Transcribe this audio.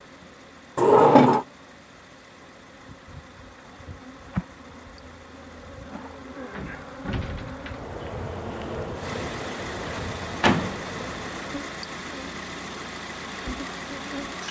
(no speech)